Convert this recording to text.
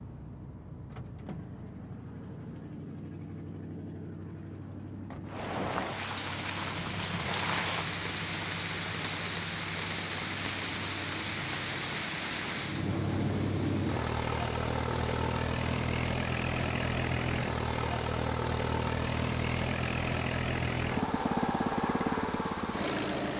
(no speech)